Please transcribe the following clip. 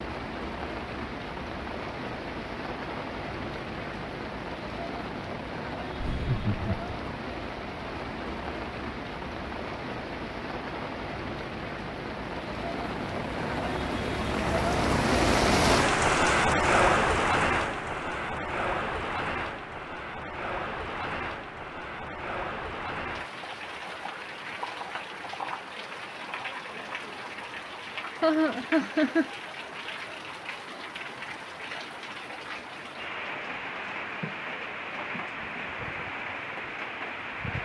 (no speech)